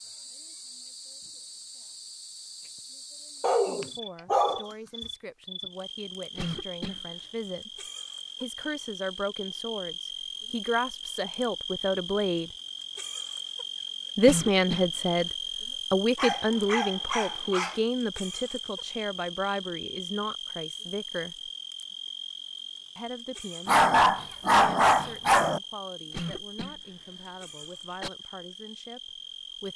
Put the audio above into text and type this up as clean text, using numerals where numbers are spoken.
Stories and descriptions of what he had witnessed during the French visit. His curses are broken swords. He grasps a hilt without a blade. This man had said, "A wicked, unbelieving pope who has gained the pontifical chair by bribery is not Christ's vicar." Head of the PMC had certain qualities that were not incompatible with violent partisanship, with